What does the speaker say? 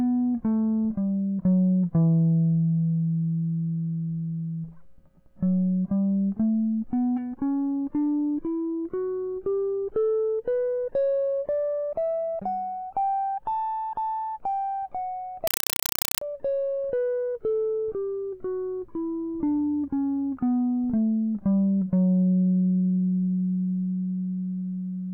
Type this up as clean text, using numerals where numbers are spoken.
(no speech)